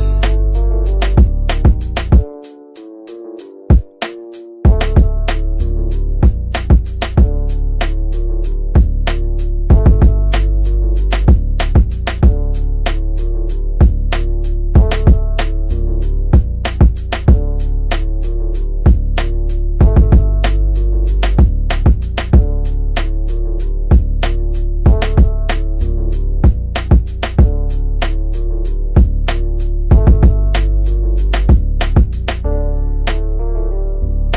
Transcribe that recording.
(no speech)